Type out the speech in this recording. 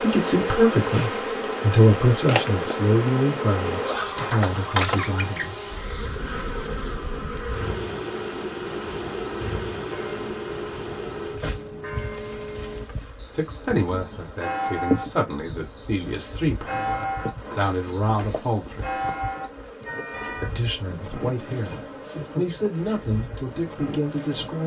He could see perfectly, until a procession of slow-moving clouds crawled across his eyeballs. Six pennyworth, I said, feeling suddenly that Celia's 3 pennyworth sounded rather paltry. A petitioner with white hair, and he said nothing till Dick began to describe